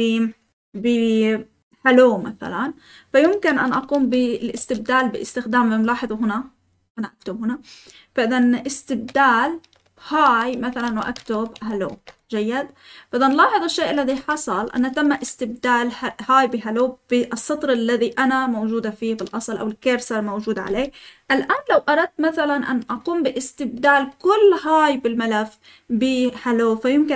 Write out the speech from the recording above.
بهلو مثلا، فيمكن أن أقوم بالاستبدال باستخدام، ملاحظوا هنا أنا أكتب هنا، فإذا استبدال هاي مثلا وأكتب هلو. جيد. فإذا نلاحظ الشيء الذي حصل أن تم استبدال هاي بهلو بالسطر الذي أنا موجودة فيه بالأصل أو الكيرسر موجود عليه. الآن لو أردت مثلا أن أقوم باستبدال كل هاي بالملف بهلو، فيمكن